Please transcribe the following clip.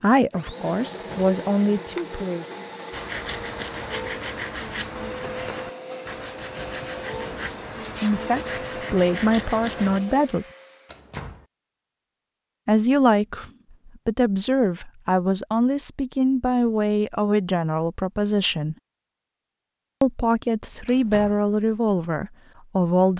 I, of course, was only too pleased. In fact, played my part not badly. As you like, but observe, I was only speaking by way of a general proposition. Pocket 3-barrel revolver of old